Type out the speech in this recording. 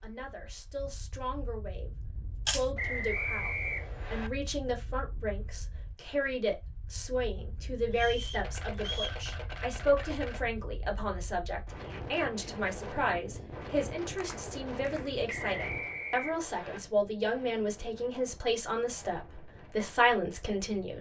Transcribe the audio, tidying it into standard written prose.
Another, still stronger wave flowed through the crowd, and reaching the front ranks, carried it swaying to the very steps of the porch. I spoke to him frankly upon the subject, and, to my surprise, his interest seemed vividly exciting. For several seconds, while the young man was taking his place on the step, the silence continued.